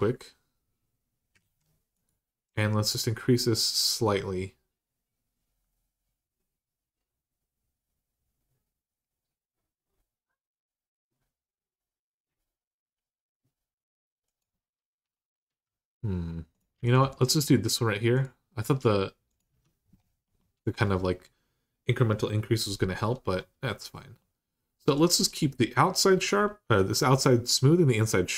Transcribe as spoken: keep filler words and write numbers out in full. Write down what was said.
quick. And let's just increase this slightly. Hmm. You know what? Let's just do this one right here. I thought the the kind of like incremental increase was going to help, but that's fine. So let's just keep the outside sharp, uh, this outside smooth and the inside